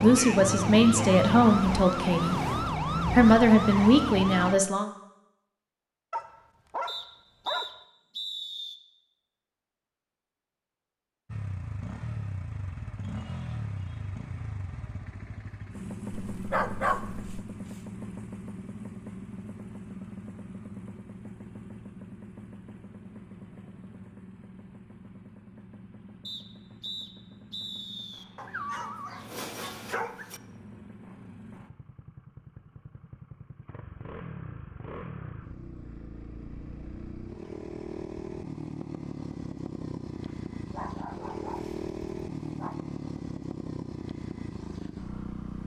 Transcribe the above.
Lucy was his mainstay at home, he told Katie. Her mother had been weakly now this long.